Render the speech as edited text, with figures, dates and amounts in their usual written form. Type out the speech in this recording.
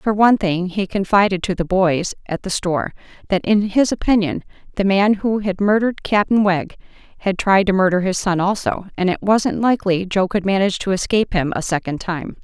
For one thing, he confided to the boys at the store that, in his opinion, the man who had murdered Captain Wegg had tried to murder his son also, and it wasn't likely Joe could manage to escape him a second time.